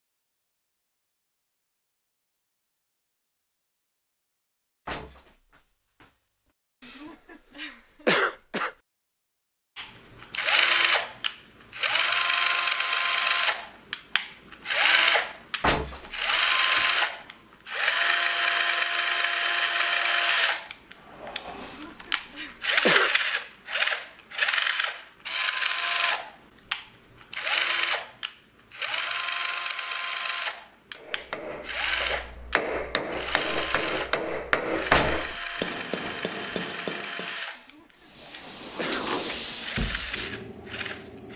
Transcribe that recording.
(no speech)